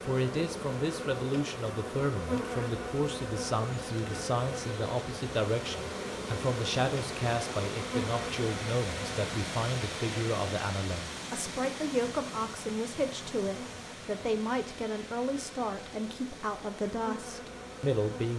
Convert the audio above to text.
For it is from this revolution of the firmament, from the course of the sun through the signs in the opposite direction, and from the shadows cast by equinoctial gnomes, that we find the figure of the Analem. A sprightly yoke of oxen was hitched to it, that they might get an early start and keep out of the dust. Middle being